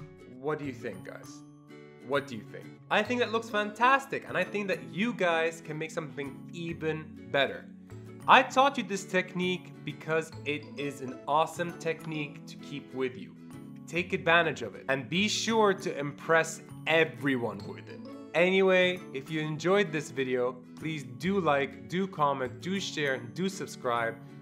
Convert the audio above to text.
What do you think, guys? What do you think? I think that looks fantastic, and I think that you guys can make something even better. I taught you this technique because it is an awesome technique to keep with you. Take advantage of it and be sure to impress everyone with it. Anyway, if you enjoyed this video, please do like, do comment, do share, and do subscribe.